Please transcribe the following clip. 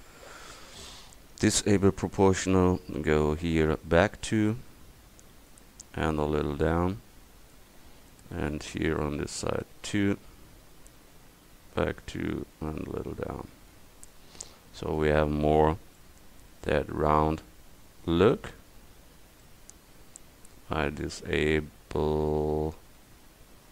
Disable proportional, go here back to, and a little down, and here on this side 2, back to, and a little down. So we have more that round look. I disable